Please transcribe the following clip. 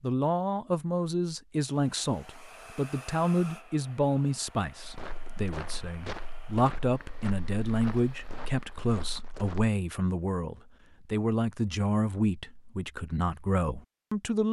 The law of Moses is like salt, but the Talmud is balmy spice, they would say. Locked up in a dead language, kept close, away from the world, they were like the jar of wheat which could not grow. To the